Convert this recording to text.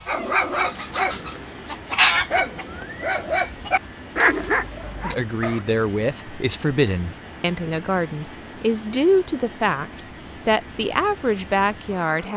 Agreed therewith is forbidden. Planting a garden is due to the fact that the average backyard